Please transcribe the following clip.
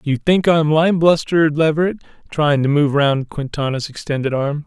You think I'm line-blustered, Leverett, trying to move around Quintana's extended arm.